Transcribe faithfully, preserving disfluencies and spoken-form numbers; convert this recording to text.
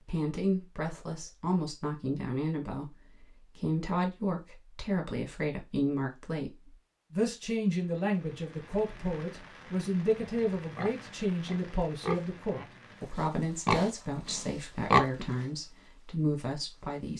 Panting, breathless, almost knocking down Annabelle, came Todd York, terribly afraid of being marked late. This change in the language of the court poet was indicative of a great change in the policy of the court. Providence does vouchsafe at rare times to move us by these